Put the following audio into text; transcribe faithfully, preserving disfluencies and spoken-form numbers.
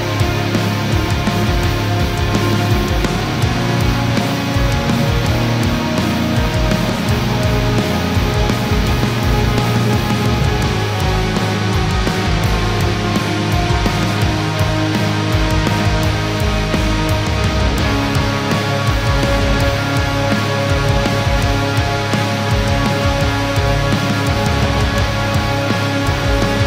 (no speech)